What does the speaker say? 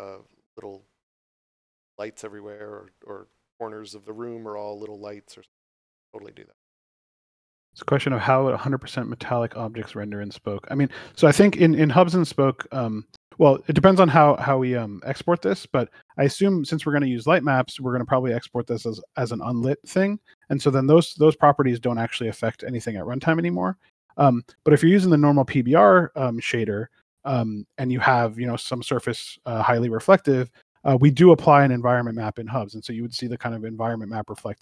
little lights everywhere, or corners of the room are all little lights, or totally do that. It's a question of how 100% metallic objects render in Spoke. I mean, so I think in Hubs and Spoke, well, it depends on how we export this, but I assume since we're going to use light maps, we're going to probably export this as an unlit thing, and so then those properties don't actually affect anything at runtime anymore. But if you're using the normal PBR shader, and you have some surface highly reflective, we do apply an environment map in Hubs, and so you would see the kind of environment map reflected